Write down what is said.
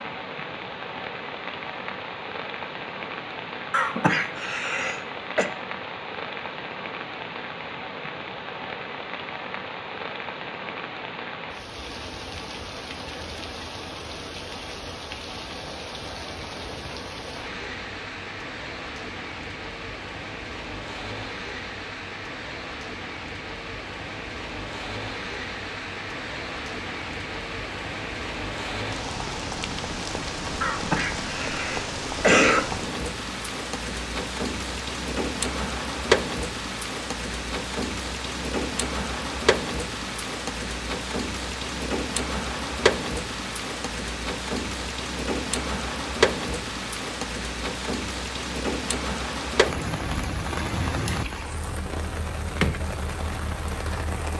(no speech)